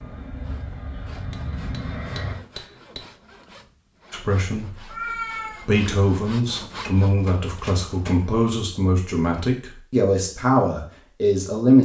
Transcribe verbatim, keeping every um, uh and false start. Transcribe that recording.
expression. Beethoven's, among that of classical composers, the most dramatic. Egoist power is a limit